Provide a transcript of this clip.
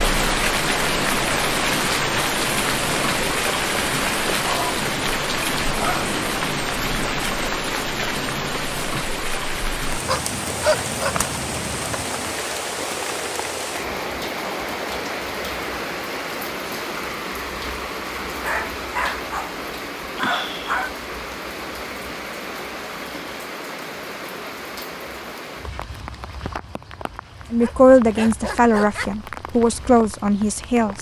and recoiled against the fellow ruffian, who was close on his heels.